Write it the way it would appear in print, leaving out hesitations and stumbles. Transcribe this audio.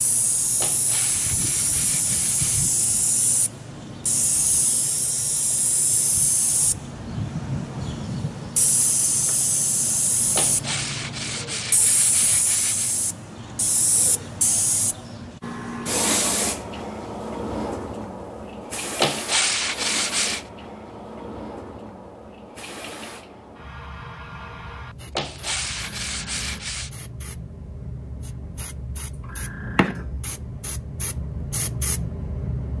(no speech)